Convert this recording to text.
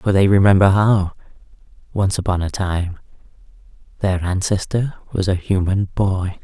Will they remember how, once upon a time, their ancestor was a human boy?